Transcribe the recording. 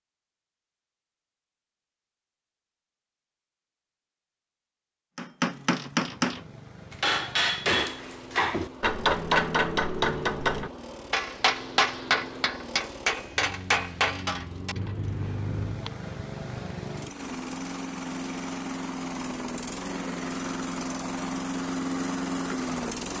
(no speech)